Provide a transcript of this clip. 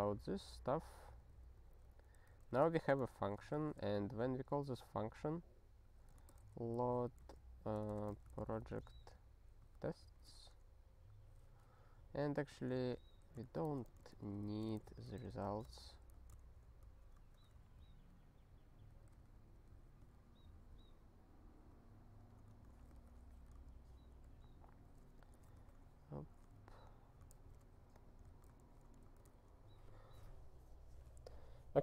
about this stuff. Now we have a function, and when we call this function load project tests, and actually we don't need the results.